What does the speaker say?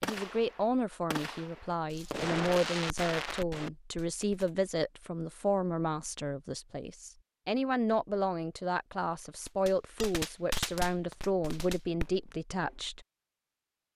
"It is a great honour for me," he replied, in a more than reserved tone, "to receive a visit from the former master of this place. Anyone not belonging to that class of spoilt fools which surround a throne would have been deeply touched."